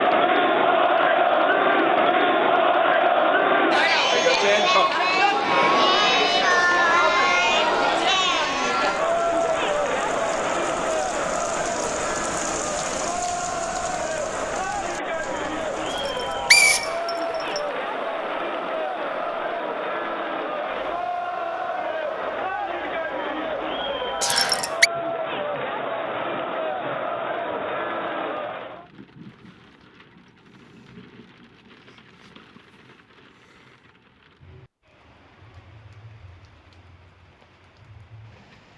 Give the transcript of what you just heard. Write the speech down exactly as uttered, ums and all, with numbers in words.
(no speech)